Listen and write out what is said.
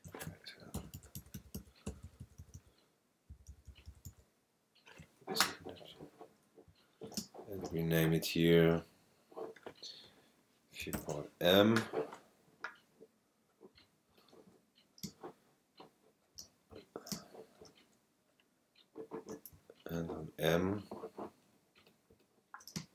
And rename it here viewport M. And on M